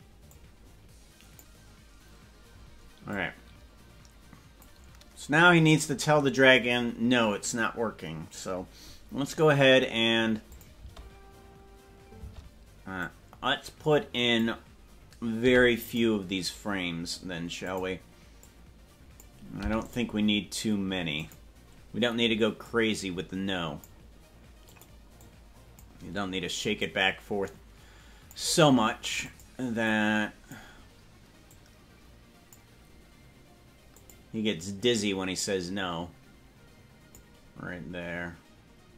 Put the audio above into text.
Alright. So now he needs to tell the dragon, no, it's not working. So let's go ahead and let's put in very few of these frames then, shall we? I don't think we need too many. We don't need to go crazy with the no. You don't need to shake it back forth so much that he gets dizzy when he says no. Right there.